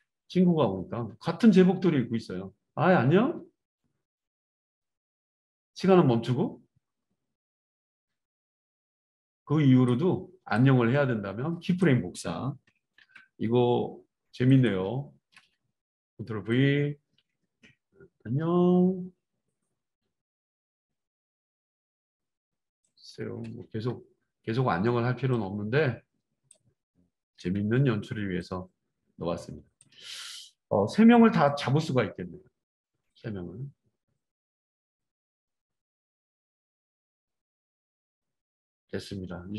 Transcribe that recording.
친구가 오니까 같은 제복들을 입고 있어요. 아이, 안녕? 시간은 멈추고 그 이후로도 안녕을 해야 된다면 키프레임 복사. 이거 재밌네요. 컨트롤 V. 안녕. 글쎄요, 뭐 계속 안녕을 할 필요는 없는데 재밌는 연출을 위해서 넣어봤습니다. 3명을 다 잡을 수가 있겠네요. 3명을. 됐습니다.